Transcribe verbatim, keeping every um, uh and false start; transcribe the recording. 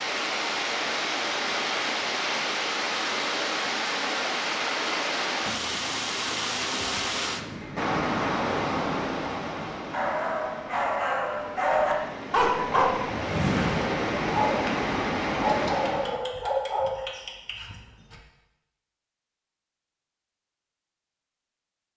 (no speech)